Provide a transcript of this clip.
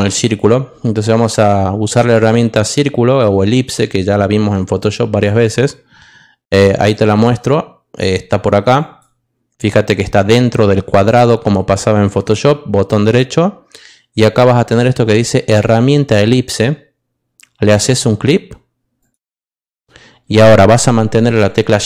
el círculo. Entonces vamos a usar la herramienta círculo o elipse, que ya la vimos en Photoshop varias veces. Ahí te la muestro, está por acá. Fíjate que está dentro del cuadrado como pasaba en Photoshop, botón derecho. Y acá vas a tener esto que dice herramienta elipse. Le haces un clic. Y ahora vas a mantener la tecla